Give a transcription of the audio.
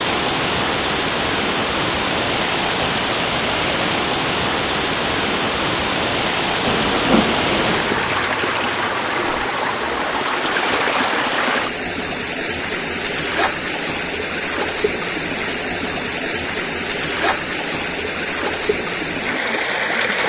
(no speech)